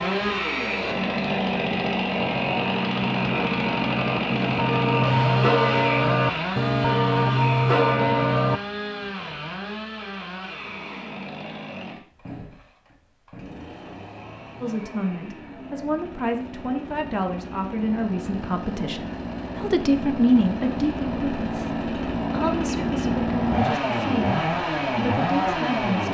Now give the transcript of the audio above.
Atonement has won the prize of $25 offered in our recent competition. Held a different meaning, a deeper purpose. All the service of the pilgrimage is the same, but the days have been